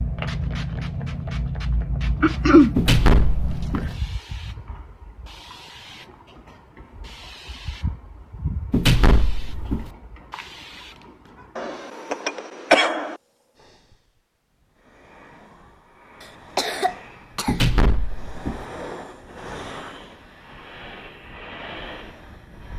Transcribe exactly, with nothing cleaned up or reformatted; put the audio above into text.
(no speech)